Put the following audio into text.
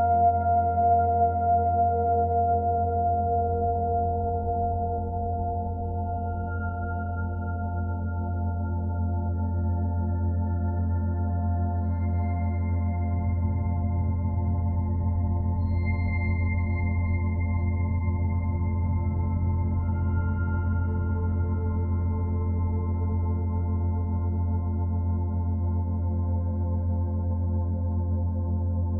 (no speech)